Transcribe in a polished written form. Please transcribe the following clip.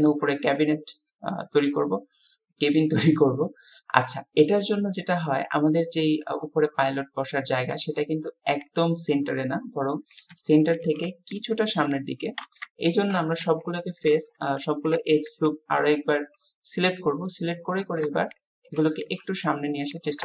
উপরে ক্যাবিনেট তৈরি করব, কেবিন তৈরি করব। আচ্ছা, এটার জন্য যেটা হয়, আমাদের যেই উপরে পাইলট বসার জায়গা সেটা কিন্তু একদম সেন্টারে না, বরং সেন্টার থেকে কিছুটা সামনের দিকে। এই জন্য আমরা সবগুলো এজ লুপ আরো একবার সিলেক্ট করব। সিলেক্ট করে এবার এগুলোকে একটু সামনে নিয়ে আসার চেষ্টা